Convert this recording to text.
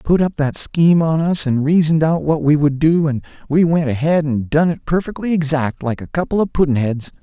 put up that scheme on us and reasoned out what we would do, and we went ahead and done it perfectly exact like a couple of puddin' heads.